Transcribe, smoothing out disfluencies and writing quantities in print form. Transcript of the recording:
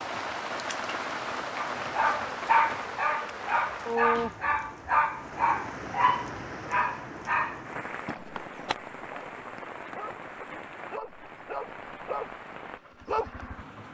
(no speech)